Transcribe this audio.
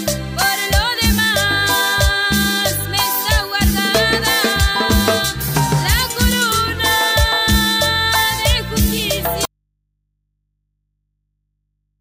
(no speech)